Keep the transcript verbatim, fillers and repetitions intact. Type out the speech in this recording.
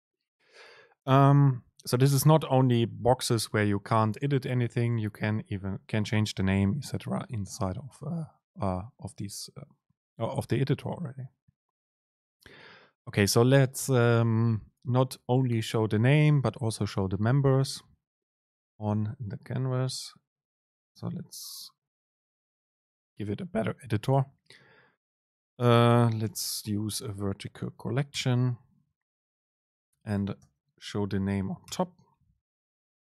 Um, so this is not only boxes where you can't edit anything. You can even can change the name, et cetera inside of uh, uh, of these uh, of the editor already. Okay, so let's um, not only show the name but also show the members on the canvas. So let's give it a better editor. Uh, let's use a vertical collection and show the name on top.